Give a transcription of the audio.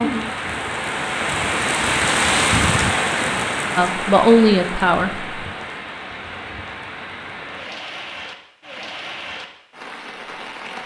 But only at power.